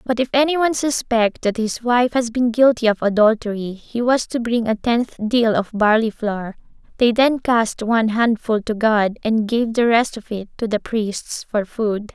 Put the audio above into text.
But if anyone suspect that his wife has been guilty of adultery, he was to bring a 10th deal of barley flour. They then cast 1 handful to God and gave the rest of it to the priests for food.